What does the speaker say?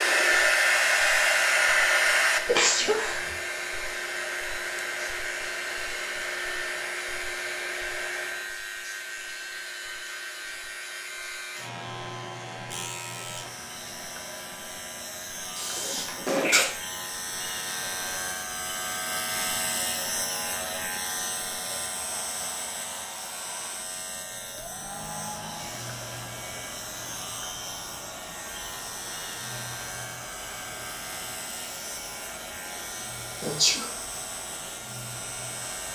It's true. That's true.